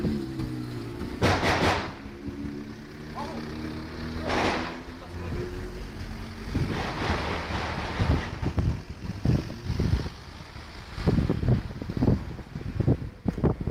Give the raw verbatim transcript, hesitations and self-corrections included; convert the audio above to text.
(no speech)